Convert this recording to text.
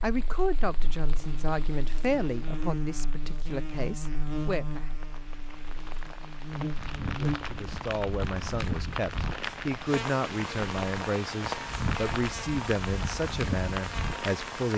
I record Dr. Johnson's argument fairly upon this particular case, where... Went to the stall where my son was kept. He could not return my embraces, but received them in such a manner as fully